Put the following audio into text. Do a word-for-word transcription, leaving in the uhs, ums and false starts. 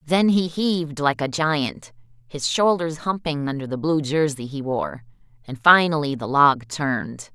Then he heaved like a giant, his shoulders humping under the blue jersey he wore, and finally the log turned.